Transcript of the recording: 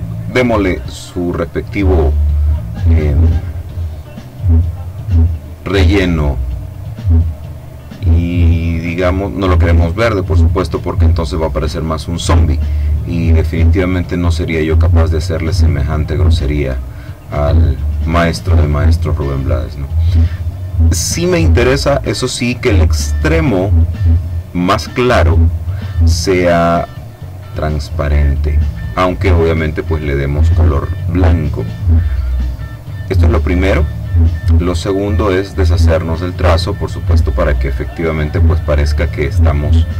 démosle su respectivo relleno, y digamos, no lo queremos verde, por supuesto, porque entonces va a parecer más un zombie, y definitivamente no sería yo capaz de hacerle semejante grosería al maestro de maestros Rubén Blades, ¿no? Sí me interesa, eso sí, que el extremo más claro sea transparente, aunque obviamente pues le demos color blanco. Esto es lo primero. Lo segundo es deshacernos del trazo, por supuesto, para que efectivamente pues parezca que estamos